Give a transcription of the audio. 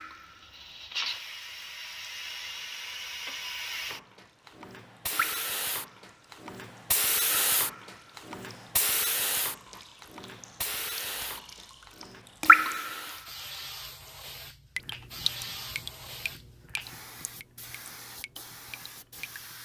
(no speech)